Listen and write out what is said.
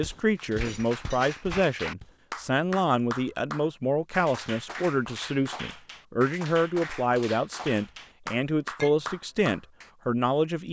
This creature, his most prized possession, San Lan with the utmost moral callousness ordered to seduce me, urging her to apply without stint, and to its fullest extent, her knowledge of